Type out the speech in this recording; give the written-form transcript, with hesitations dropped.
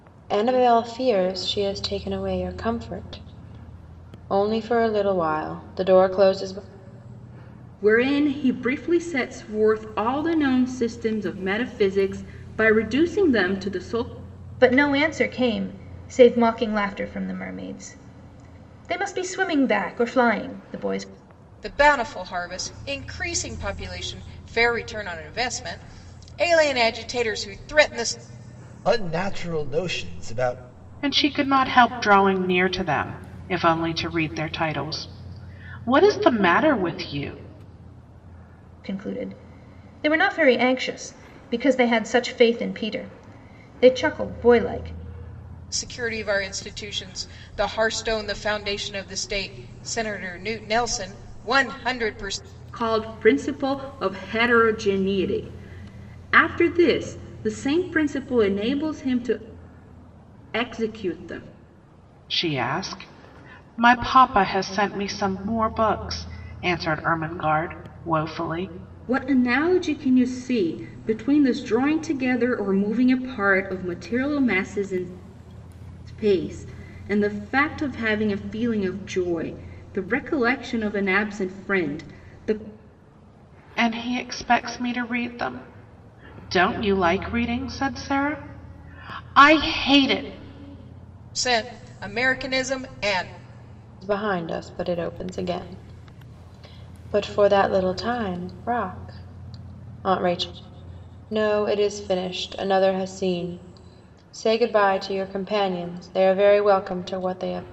Annabel fears she has taken away your comfort. Only for a little while. The door closes. Wherein he briefly sets forth all the known systems of metaphysics by reducing them to the soul. But no answer came, save mocking laughter from the mermaids. They must be swimming back or flying, the boys. The bountiful harvest, increasing population, fair return on investment, alien agitators who threaten this unnatural notions about... And she could not help drawing near to them, if only to read their titles. What is the matter with you? Concluded. They were not very anxious, because they had such faith in Peter. They chuckled, boy-like. Security of our institutions, the hearthstone, the foundation of the state, Senator Newt Nelson, 100%. Called principle of heterogeneity. After this, the same principle enables him to execute them. She asked. My papa has sent me some more books, answered Ermengarde, woefully. What analogy can you see between this drawing together or moving apart of material masses in space and the fact of having a feeling of joy, the recollection of an absent friend, And he expects me to read them. Don't you like reading? Said Sarah. I hate it. Sent Americanism and... Behind us, but it opens again. But for that little time, rock. Aunt Rachel. No, it is finished. Another has seen. Say goodbye to your companions. They are very welcome to what they have.